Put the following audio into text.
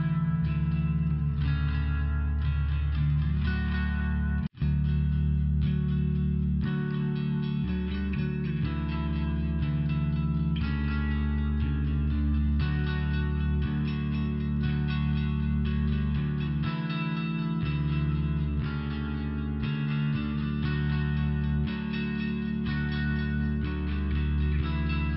(no speech)